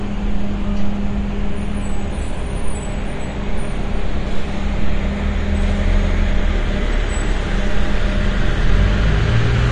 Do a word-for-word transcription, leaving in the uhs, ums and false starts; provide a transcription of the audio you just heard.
(no speech)